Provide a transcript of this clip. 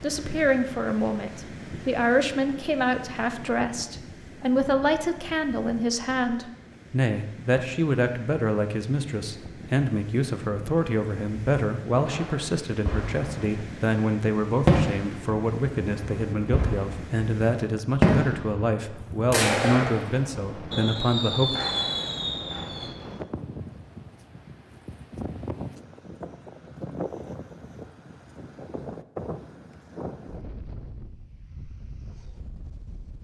Disappearing for a moment, the Irishman came out half-dressed, and with a lighted candle in his hand. Nay, that she would act better like his mistress, and make use of her authority over him better while she persisted in her chastity than when they were both ashamed for what wickedness they had been guilty of, and that it is much better to a life, well known to have been so, than upon the hope.